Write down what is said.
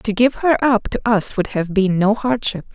To give her up to us would have been no hardship.